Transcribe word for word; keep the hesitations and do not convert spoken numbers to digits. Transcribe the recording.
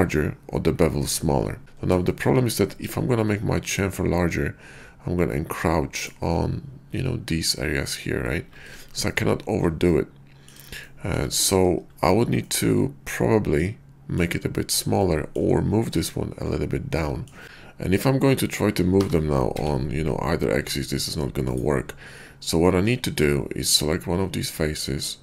larger or the bevel smaller. So now the problem is that if I'm going to make my chamfer larger, I'm going to encroach on, you know, these areas here, right? So I cannot overdo it. Uh, so I would need to probably make it a bit smaller or move this one a little bit down. And if I'm going to try to move them now on, you know, either axis, this is not going to work. So what I need to do is select one of these faces,